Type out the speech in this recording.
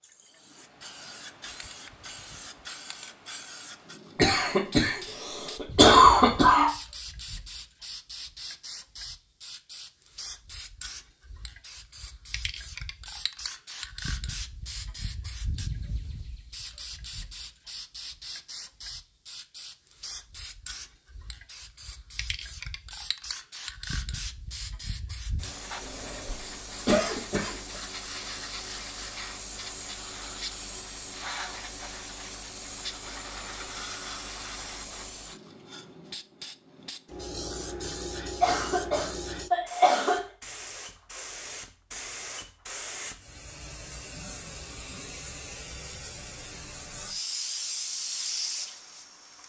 (no speech)